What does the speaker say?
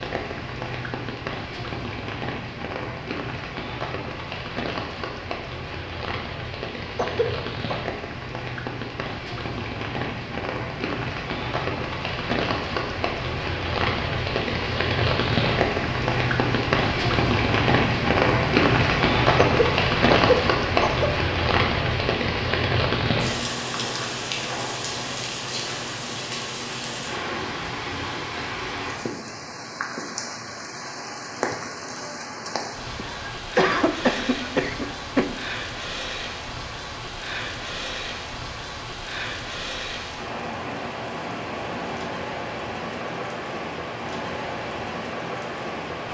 (no speech)